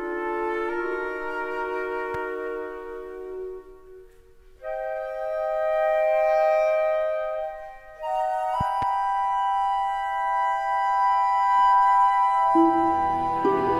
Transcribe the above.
(no speech)